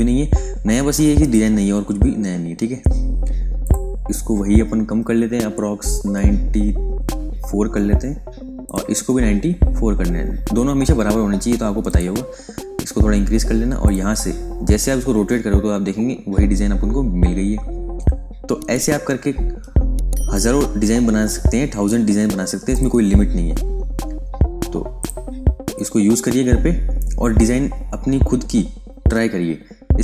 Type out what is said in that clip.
नहीं है, नया बस ये है कि डिज़ाइन नहीं है और कुछ भी नया नहीं है। ठीक है, इसको वही अपन कम कर लेते हैं, अप्रॉक्स 94 कर लेते हैं और इसको भी 94 करने हैं। दोनों हमेशा बराबर होने चाहिए, तो आपको पता ही होगा। इसको थोड़ा इंक्रीज़ कर लेना और यहाँ से जैसे आप इसको रोटेट करोगे तो आप देखेंगे वही डिज़ाइन अपन को मिल गई है। तो ऐसे आप करके हज़ारों डिज़ाइन बना सकते हैं, 1000 डिज़ाइन बना सकते हैं, इसमें कोई लिमिट नहीं है। तो इसको यूज़ करिए घर पे और डिज़ाइन अपनी खुद की ट्राई करिए।